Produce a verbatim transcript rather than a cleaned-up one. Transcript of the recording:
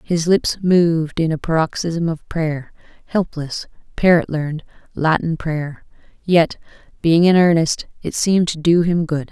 His lips moved in a paroxysm of prayer, helpless, parrot-learned, Latin prayer. Yet, being in earnest, it seemed to do him good.